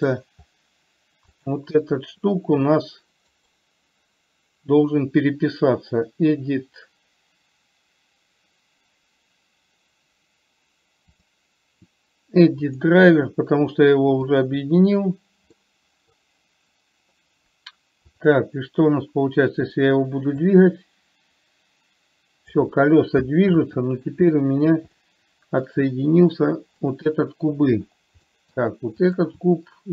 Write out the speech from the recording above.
этот штук у нас должен переписаться. Edit. Edit драйвер, потому что я его уже объединил. Так, и что у нас получается, если я его буду двигать? Все, колеса движутся, но теперь у меня отсоединился вот этот кубы. Так, вот этот куб